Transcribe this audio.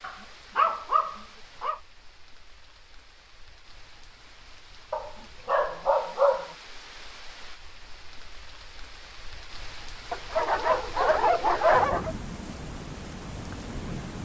(no speech)